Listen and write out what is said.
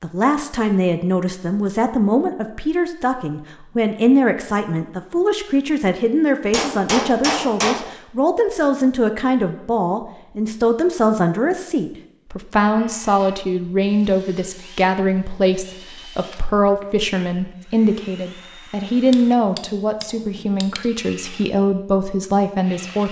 The last time they had noticed them was at the moment of Peter's ducking, when in their excitement the foolish creatures had hidden their faces on each other's shoulders, rolled themselves into a kind of ball, and stowed themselves under a seat. Profound solitude reigned over this gathering place of pearl fishermen, indicated that he didn't know to what superhuman creatures he owed both his life and his fortune.